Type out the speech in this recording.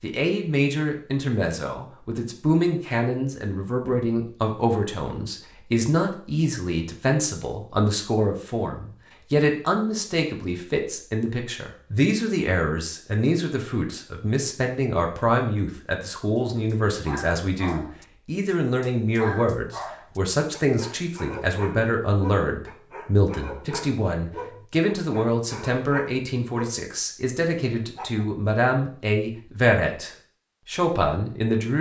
The A major intermezzo, with its booming cannons and reverberating overtones, is not easily defensible on the score of form, yet it unmistakably fits in the picture. These are the errors and these are the fruits of misspending our prime youth at the schools and universities as we do, either in learning mere words, or such things chiefly as were better unlearned. Milton. 61. Given to the world September 1846, is dedicated to Madame A. Verret. Chopin, in the dreary